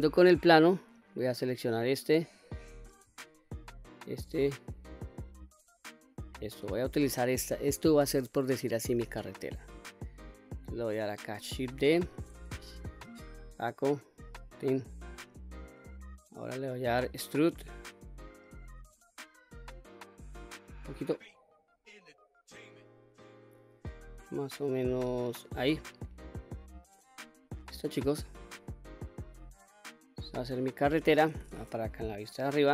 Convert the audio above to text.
Con el plano voy a seleccionar esto. Voy a utilizar esto va a ser, por decir así, mi carretera. Le voy a dar acá Shift D, saco, tin. Ahora le voy a dar Extrude, un poquito, más o menos ahí. Listo, chicos. Va a ser mi carretera para acá en la vista de arriba.